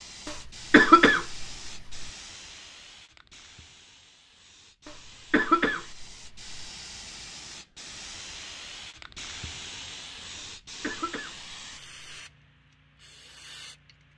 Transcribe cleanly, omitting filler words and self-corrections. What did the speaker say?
(no speech)